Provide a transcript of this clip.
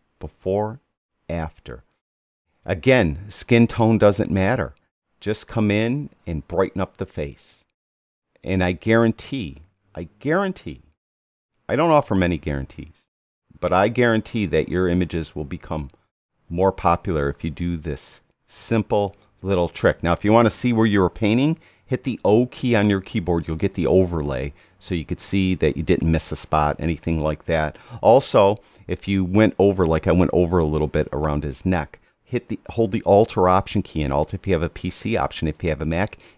before, after. Again, skin tone doesn't matter. Just come in and brighten up the face. And I guarantee, I don't offer many guarantees, but I guarantee that your images will become more popular if you do this simple little trick. Now, if you want to see where you were painting, hit the O key on your keyboard. You'll get the overlay so you could see that you didn't miss a spot, anything like that. Also, if you went over, like I went over a little bit around his neck, hold the Alt or Option key, and Alt if you have a PC, Option if you have a Mac,